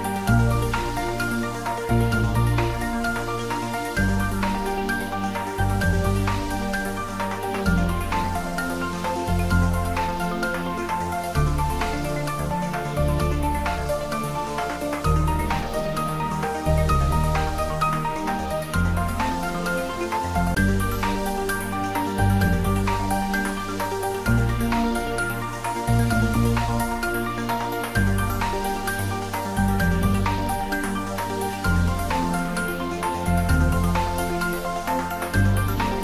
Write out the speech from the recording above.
(no speech)